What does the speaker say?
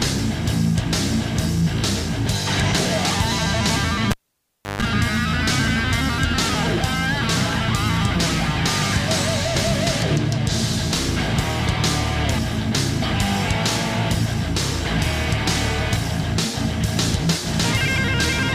(no speech)